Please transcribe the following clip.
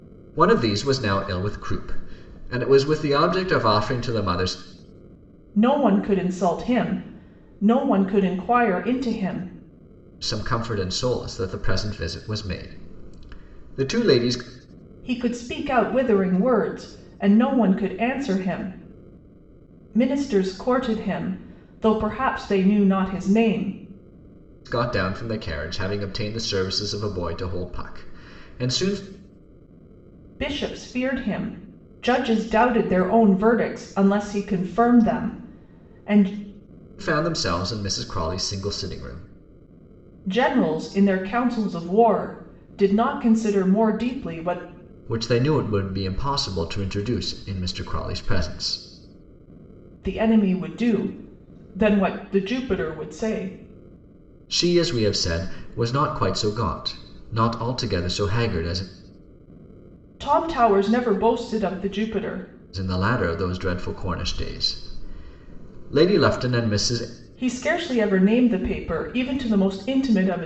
One of these was now ill with croup, and it was with the object of offering to the mothers. No one could insult him. No one could inquire into him. Some comfort and solace that the present visit was made. The two ladies. He could speak out withering words, and no one could answer him. Ministers courted him, though perhaps they knew not his name. Got down from the carriage, having obtained the services of a boy to hold Puck, and soon. Bishops feared him. Judges doubted their own verdicts unless he confirmed them, and found themselves in Mrs. Crawley's single sitting room. Generals, in their councils of war, did not consider more deeply which they knew it would be impossible to introduce in Mr. Crawley's presence. The enemy would do, than what the Jupiter would say. She, as we have said, was not quite so gaunt, not altogether so haggard as Tom Towers never boasted of the Jupiter, in the latter of those dreadful Cornish days. Lady Lufton and Mrs. He scarcely ever named the paper, even to the most intimate of